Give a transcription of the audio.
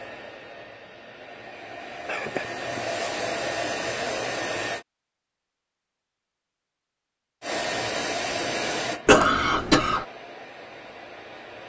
(no speech)